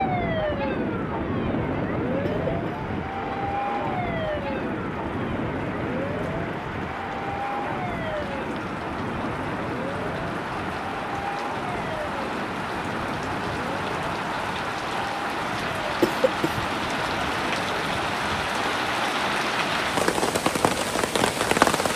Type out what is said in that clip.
(no speech)